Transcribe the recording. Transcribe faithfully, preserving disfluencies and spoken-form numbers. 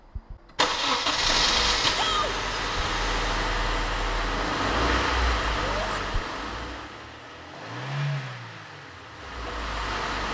(no speech)